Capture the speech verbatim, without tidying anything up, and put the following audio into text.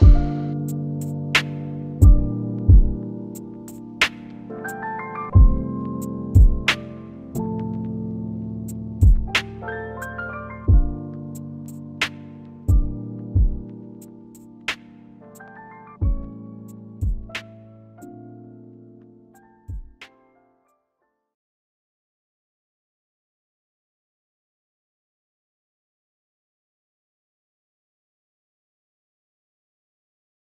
(no speech)